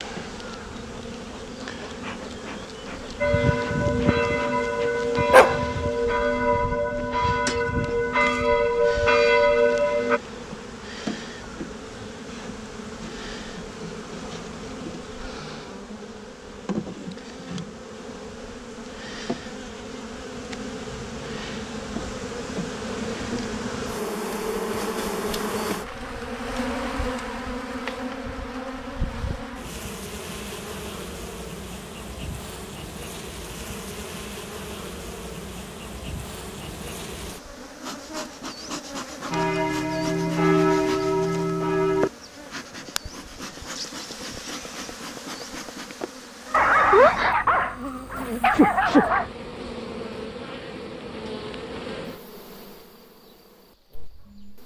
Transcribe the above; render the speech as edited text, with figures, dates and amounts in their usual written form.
(no speech)